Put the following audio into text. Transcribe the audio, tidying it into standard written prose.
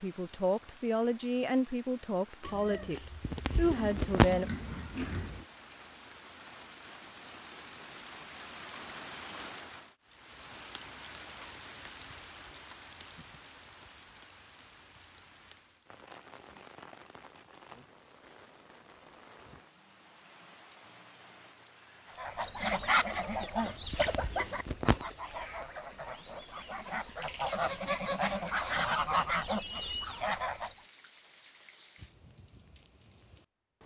People talked theology and people talked politics, who had till then